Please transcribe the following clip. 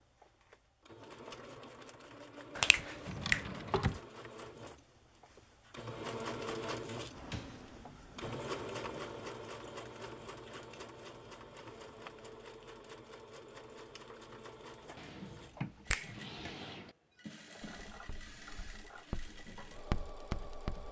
(no speech)